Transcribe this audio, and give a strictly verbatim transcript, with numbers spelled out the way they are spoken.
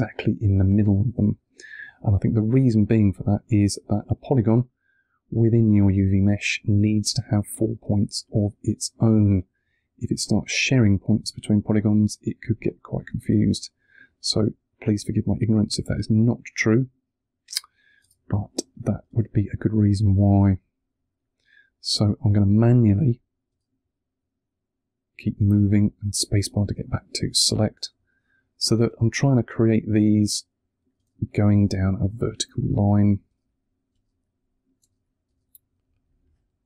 exactly in the middle of them. And I think the reason being for that is that a polygon within your U V mesh needs to have four points of its own. If it starts sharing points between polygons, it could get quite confused. So please forgive my ignorance if that is not true, but that would be a good reason why. So I'm going to manually keep moving and spacebar to get back to select, so that I'm trying to create these going down a vertical line.